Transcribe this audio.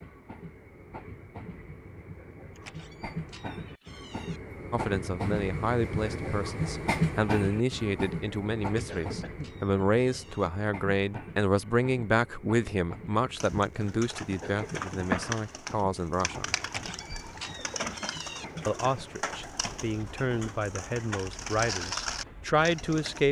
Confidence of many highly placed persons had been initiated into many mysteries, had been raised to a higher grade, and was bringing back with him much that might conduce to the advantage of the Masonic cause in Russia. The ostrich, being turned by the headmost riders, tried to escape